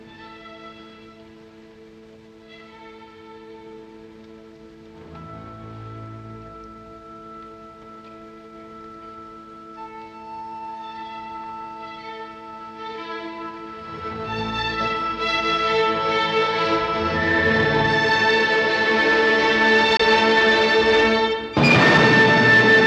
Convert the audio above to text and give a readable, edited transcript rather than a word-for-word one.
(no speech)